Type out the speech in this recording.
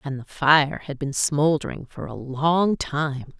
and the fire had been smoldering for a long time.